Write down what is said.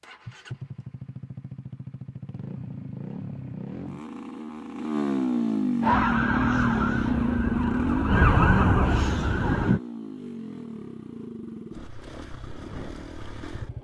(no speech)